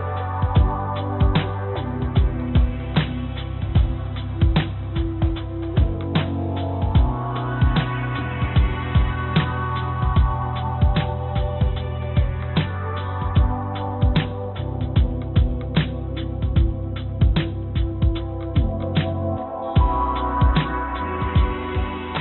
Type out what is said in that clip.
(no speech)